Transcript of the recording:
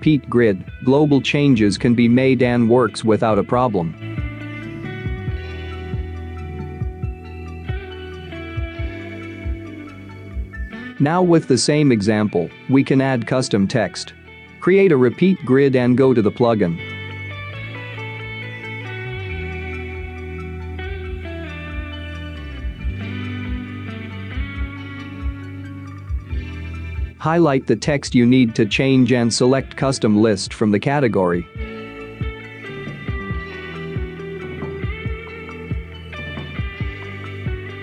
Pete Grid, global changes can be made and works without a problem. Now with the same example, we can add custom text. Create a repeat grid and go to the plugin. Highlight the text you need to change and select custom list from the category.